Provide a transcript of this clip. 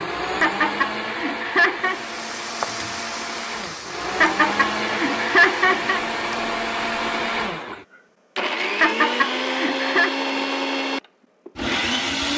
(no speech)